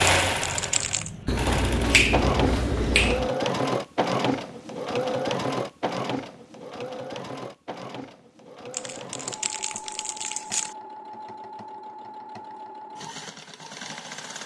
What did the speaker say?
(no speech)